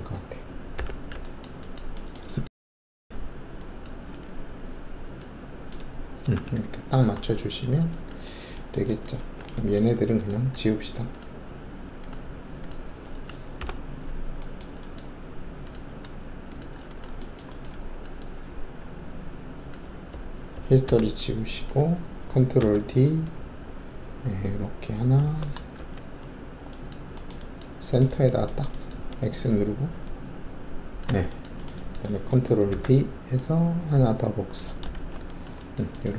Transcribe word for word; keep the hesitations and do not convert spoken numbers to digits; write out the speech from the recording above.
음, 이렇게 딱 맞춰주시면 되겠죠. 그럼 얘네들은 그냥 지웁시다. 히스토리 지우시고 컨트롤 D 네, 이렇게 하나 센터에다가 딱 X 누르고 네, 그 다음에 컨트롤 D 해서 하나 더 복사 음,